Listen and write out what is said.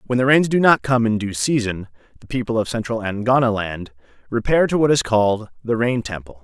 When the rains do not come in due season, the people of central Anganaland repair to what is called the Rain Temple.